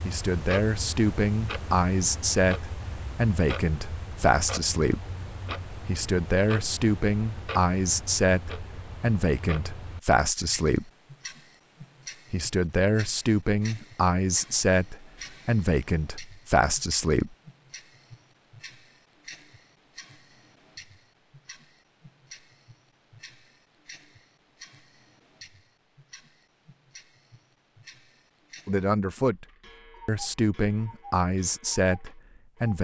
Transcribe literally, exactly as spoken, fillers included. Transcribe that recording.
He stood there, stooping, eyes set and vacant, fast asleep. He stood there, stooping, eyes set and vacant, fast asleep. He stood there, stooping, eyes set and vacant, fast asleep. It underfoot. Stooping, eyes set and